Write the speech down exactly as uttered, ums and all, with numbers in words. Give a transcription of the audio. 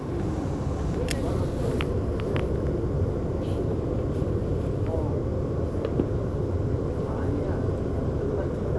(no speech)